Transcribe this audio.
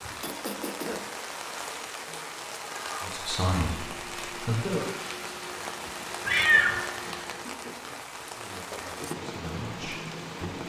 Sign.